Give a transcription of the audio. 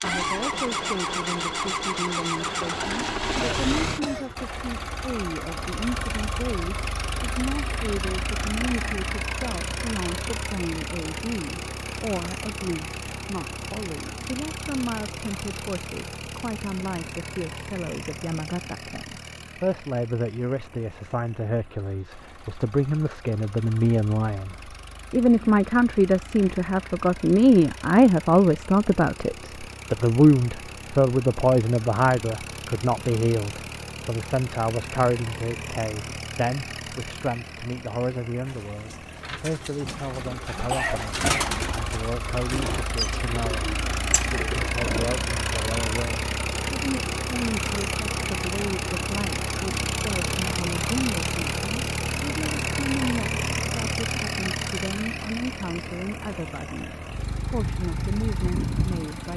I have also stated in the preceding demonstration that the movement of the peak A of the incident wave is not able to communicate itself beyond the plane AB, or at least not fully. The electromyocentric forces, quite unlike the fierce fellows of Yamagata-ken. First labour that Eurystheus assigned to Hercules was to bring him the skin of the Nemean lion. Even if my country does seem to have forgotten me, I have always thought about it. But the wound, filled with the poison of the Hydra, could not be healed, so the centaur was carried into its cave. Then, with strength to meet the horrors of the underworld, Hercules travelled on to Peloponnese, and to the co-leadership of Chimera, which contained the opening to the lower world. Isn't it strange to reflect the blades of light which serve not only general people, but there is something that this happens to them on encountering other bodies. Portion of the movement made by